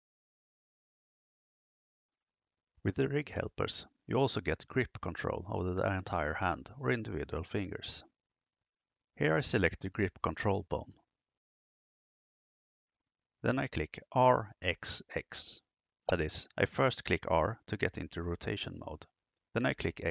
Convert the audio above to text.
With the rig helpers, you also get grip control over the entire hand or individual fingers. Here I select the grip control bone. Then I click RXX. That is, I first click R to get into rotation mode. Then I click